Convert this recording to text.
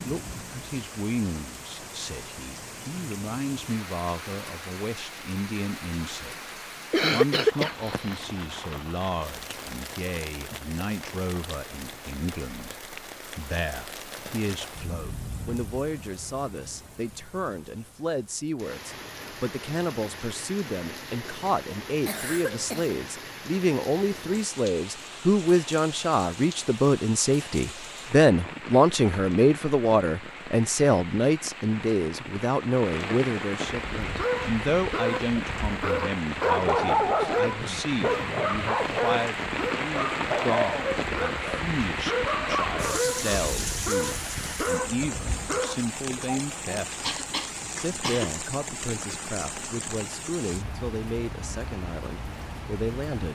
Look at his wings, said he. He reminds me rather of a West Indian insect. One does not often see so large and gay a night rover in England. There, he is flown. When the voyagers saw this, they turned and fled seawards. But the cannibals pursued them and caught and ate 3 of the slaves, leaving only 3 slaves who, with Janshah, reached the boat in safety. Then, launching her, made for the water and sailed nights and days without knowing whither their ship went. And though I don't comprehend how it is, I perceive that you have acquired the God and foolish child, Del, too, and even simple Dame Fairfax. Sif Dale caught the prince's craft, which went spooning till they made a second island, where they landed.